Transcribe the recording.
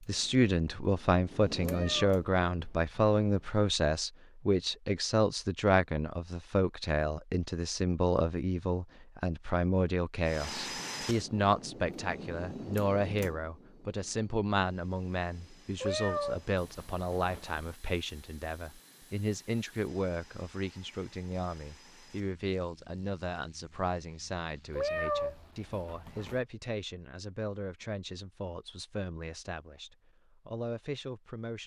The student will find footing on sure ground by following the process which exalts the dragon of the folk tale into the symbol of evil and primordial chaos. He is not spectacular, nor a hero, but a simple man among men, whose results are built upon a lifetime of patient endeavour. In his intricate work of reconstructing the army, he revealed another and surprising side to his nature. Before, his reputation as a builder of trenches and forts was firmly established. Although official promotion